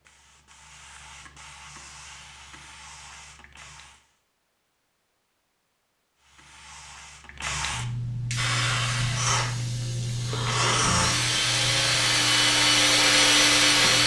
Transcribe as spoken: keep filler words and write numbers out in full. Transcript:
(no speech)